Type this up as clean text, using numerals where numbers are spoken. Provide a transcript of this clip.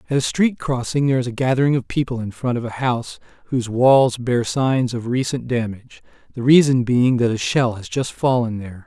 At a street crossing, there is a gathering of people in front of a house whose walls bear signs of recent damage, the reason being that a shell has just fallen there.